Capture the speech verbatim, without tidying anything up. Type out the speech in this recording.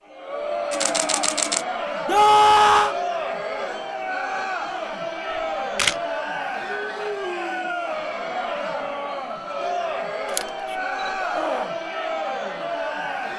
(no speech)